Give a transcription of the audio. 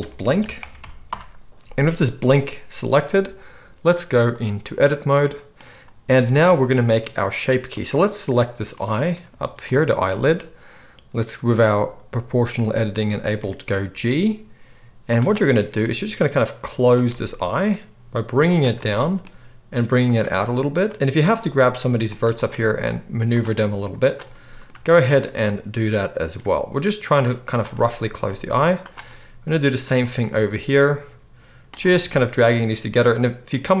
blink. And with this blink selected, let's go into edit mode. And now we're going to make our shape key. So let's select this eye up here, the eyelid. Let's, with our proportional editing enabled, go G. And what you're going to do is you're just going to kind of close this eye by bringing it down and bringing it out a little bit. And if you have to grab some of these verts up here and maneuver them a little bit, go ahead and do that as well. We're just trying to kind of roughly close the eye. I'm going to do the same thing over here, just kind of dragging these together. And if you come